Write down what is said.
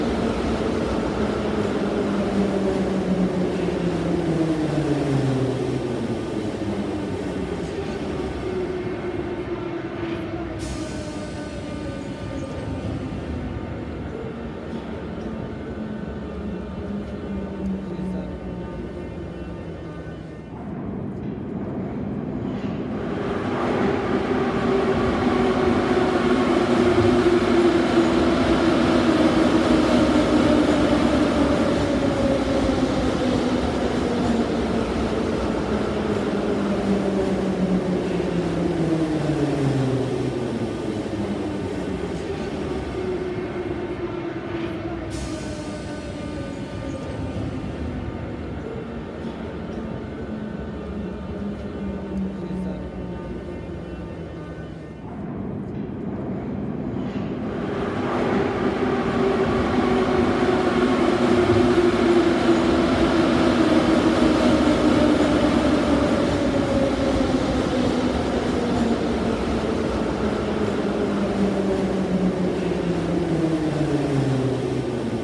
(no speech)